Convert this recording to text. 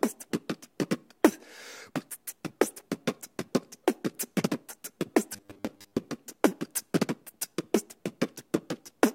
(no speech)